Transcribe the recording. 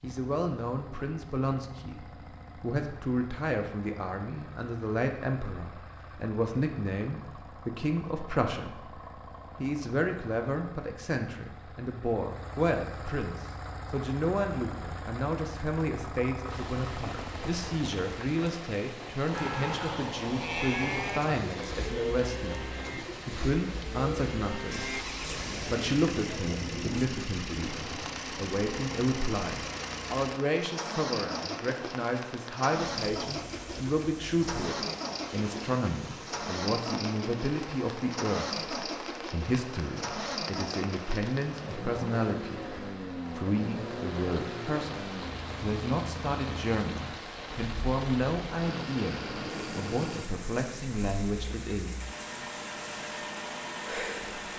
He is the well-known Prince Bolkónski, who had to retire from the army under the late Emperor, and was nicknamed the King of Prussia. He is very clever but eccentric, and a bore. Well, Prince, so Genoa and Lucca are now just family estates of the Bonapartes. This seizure of real estate turned the attention of the Duke to the use of diamonds as an investment. The Prince answered nothing, but she looked at him significantly, awaiting a reply. "Our gracious sovereign recognizes his high vocation and will be true to it. In astronomy it was the immovability of the earth. In history it is the independence of personality, free will. Persons who have not studied German can form no idea of what a perplexing language it is."